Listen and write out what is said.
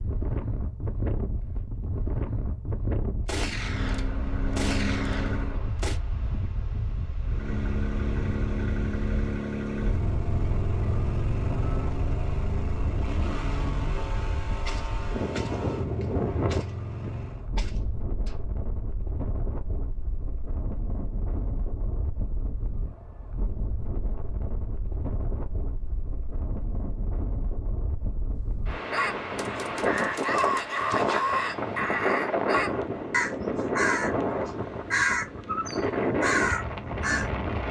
(no speech)